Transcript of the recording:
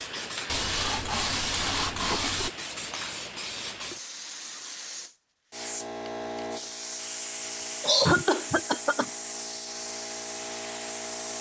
(no speech)